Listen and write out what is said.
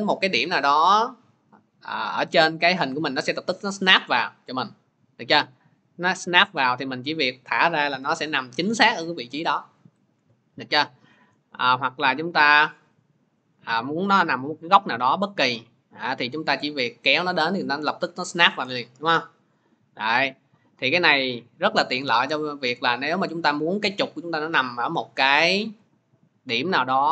một cái điểm nào đó ở trên cái hình của mình, nó sẽ lập tức nó snap vào cho mình, được chưa? Nó snap vào thì mình chỉ việc thả ra là nó sẽ nằm chính xác ở cái vị trí đó, được chưa? Hoặc là chúng ta muốn nó nằm một cái góc nào đó bất kỳ thì chúng ta chỉ việc kéo nó đến thì nó lập tức nó snap vào liền, đúng không? Đấy, thì cái này rất là tiện lợi cho việc là nếu mà chúng ta muốn cái trục của chúng ta nó nằm ở một cái điểm nào đó